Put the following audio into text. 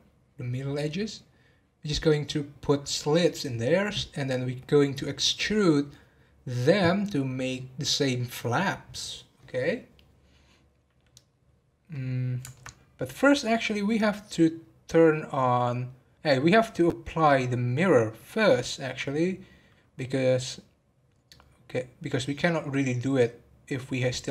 the middle edges. We're just going to put slits in there, and then we're going to extrude them to make the same flaps, okay? But first, actually, we have to turn on, we have to apply the mirror first, actually, because we cannot really do it if we still